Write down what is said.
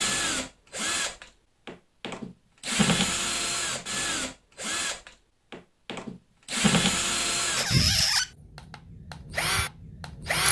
(no speech)